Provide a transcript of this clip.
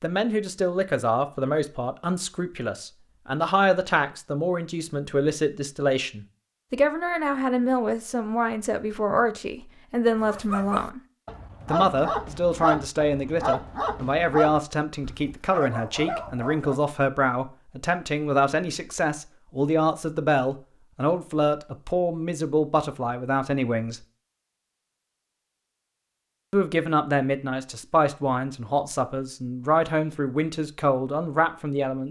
The men who distill liquors are, for the most part, unscrupulous, and the higher the tax, the more inducement to illicit distillation. The governor now had a meal with some wine set before Archie, and then left him alone. The mother, still trying to stay in the glitter, and by every art attempting to keep the colour in her cheek and the wrinkles off her brow, attempting, without any success, all the arts of the belle, an old flirt, a poor miserable butterfly without any wings, who have given up their midnights to spiced wines and hot suppers, and ride home through winter's cold, unwrapped from the elements,